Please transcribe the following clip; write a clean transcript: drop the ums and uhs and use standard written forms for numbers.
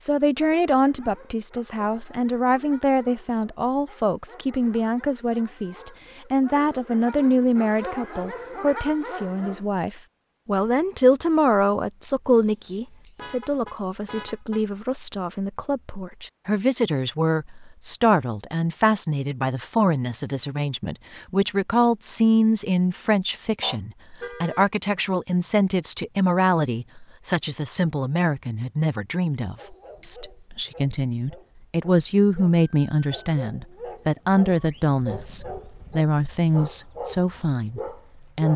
So they journeyed on to Baptista's house, and arriving there they found all folks keeping Bianca's wedding feast, and that of another newly married couple, Hortensio and his wife. "Well then, till tomorrow at Sokolniki," said Dolokhov as he took leave of Rostov in the club porch. Her visitors were startled and fascinated by the foreignness of this arrangement, which recalled scenes in French fiction, and architectural incentives to immorality, such as the simple American had never dreamed of. She continued, "It was you who made me understand that under the dullness there are things so fine